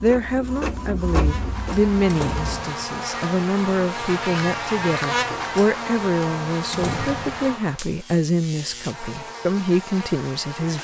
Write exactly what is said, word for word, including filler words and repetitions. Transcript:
There have not, I believe, been many instances of a number of people met together where everyone was so perfectly happy as in this company. He continues at his